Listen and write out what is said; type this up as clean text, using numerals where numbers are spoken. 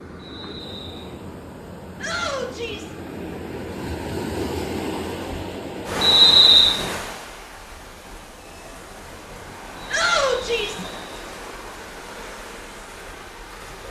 Oh, jeez!